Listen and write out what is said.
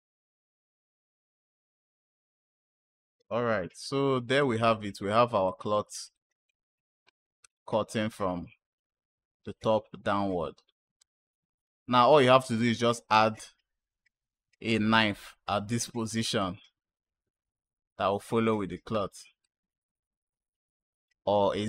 All right, so there we have it. We have our cloth cutting from the top downward. Now all you have to do is just add a knife at this position that will follow with the cloth, or a